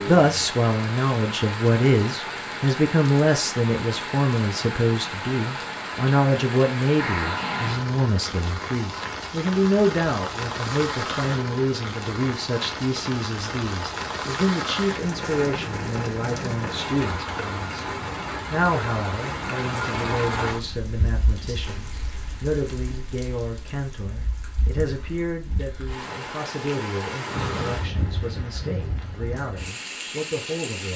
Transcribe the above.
Thus, while our knowledge of what is has become less than it was formerly supposed to be, our knowledge of what may be is enormously increased. There can be no doubt that the hope of finding reason to believe such theses as these has been the chief inspiration of many lifelong students of physics. Now, however, owing to the labours of the mathematicians, notably Georg Cantor, it has appeared that the impossibility of infinite collections was a mistake. Reality, what the whole of reality